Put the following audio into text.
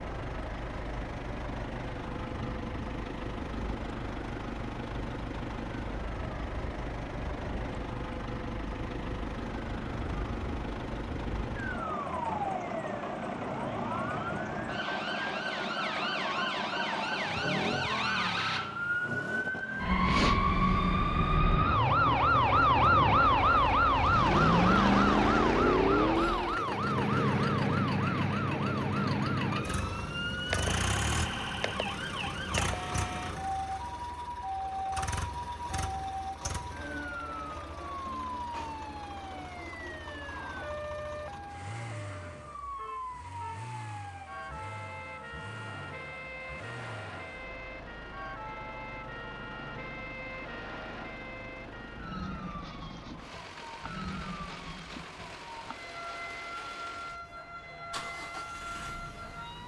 (no speech)